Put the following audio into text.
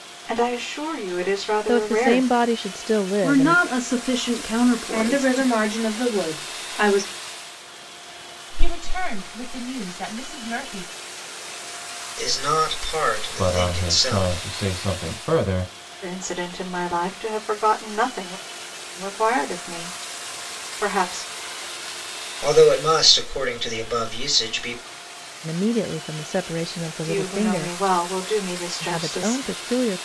And I assure you it is rather rare. So if the same body should still live... We're not a sufficient counterpoise. On the river margin of the wood, I was... He returned with the news that Mrs. Murphy... is not part of the thing itself. But on his time to say something further... incident in my life to have forgotten nothing required of me. Perhaps. Although it must, according to the above usage, be... And immediately from the separation of the little finger, will do me this justice. Have its own peculiar